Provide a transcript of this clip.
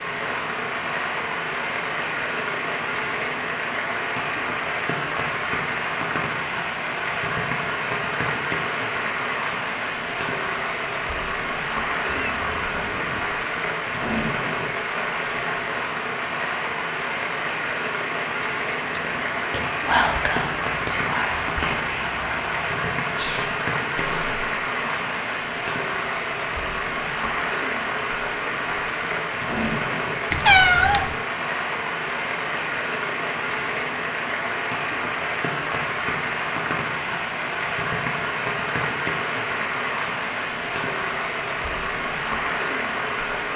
Welcome to our fairy world.